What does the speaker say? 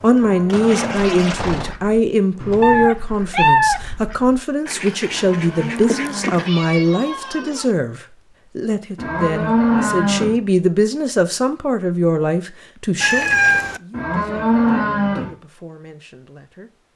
On my knees I entreat, I implore your confidence, a confidence which it shall be the business of my life to deserve. Let it then, said she, be the business of some part of your life to show you deserve the before-mentioned letter.